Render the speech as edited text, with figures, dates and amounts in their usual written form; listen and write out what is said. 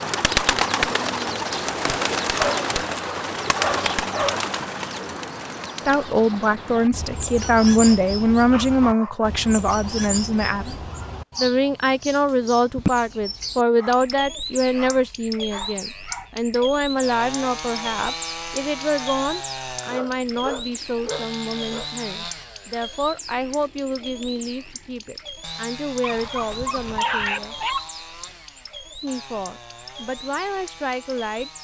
Stout old blackthorn stick he had found one day when rummaging among a collection of odds and ends in the attic. "The ring I cannot resolve to part with, for without that you had never seen me again. And though I am alive now, perhaps, if it were gone, I might not be so some moment hence. Therefore I hope you will give me leave to keep it, and to wear it always on my finger." He thought, "But why do I strike a light?